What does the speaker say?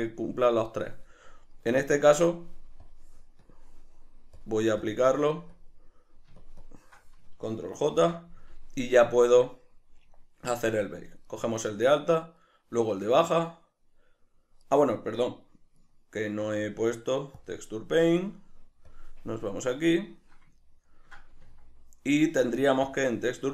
cumplan los 3. En este caso voy a aplicarlo, control J, y ya puedo hacer el break. Cogemos el de alta, luego el de baja. Bueno, perdón, que no he puesto Texture Paint. Nos vamos aquí y tendríamos que en Texture